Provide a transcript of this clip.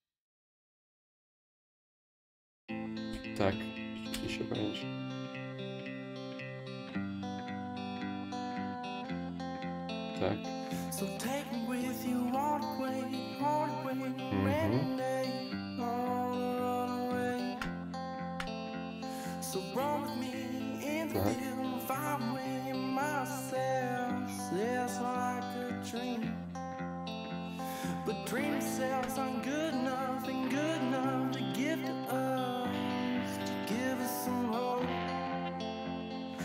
Tak, jeśli się będzie. Tak. But dream cells aren't good enough to give to us, to give us some hope.